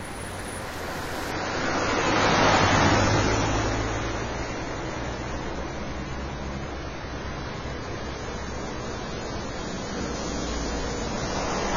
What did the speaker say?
(no speech)